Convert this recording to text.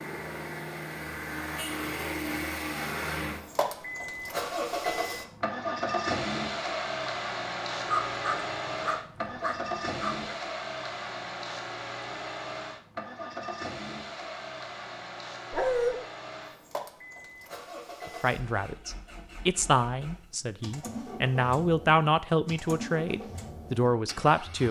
Frightened rabbit. "It's thine," said he, "and now wilt thou not help me to a trade?" The door was clapped to